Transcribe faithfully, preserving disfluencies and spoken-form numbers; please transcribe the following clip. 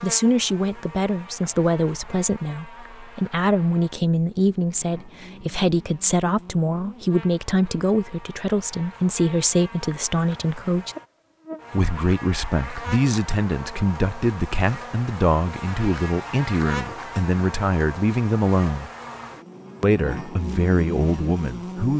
The sooner she went, the better, since the weather was pleasant now. And Adam, when he came in the evening, said if Hetty could set off tomorrow, he would make time to go with her to Treddleston and see her safe into the Stoniton coach. With great respect, these attendants conducted the cat and the dog into a little anteroom and then retired, leaving them alone. Later, a very old woman, who